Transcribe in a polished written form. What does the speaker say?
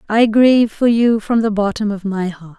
I grieve for you from the bottom of my heart.